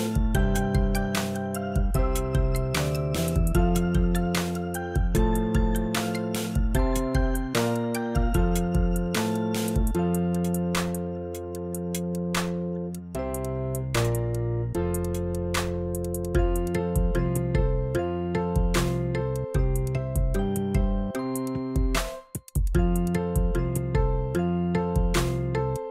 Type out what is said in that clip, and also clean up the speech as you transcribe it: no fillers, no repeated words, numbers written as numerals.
(no speech)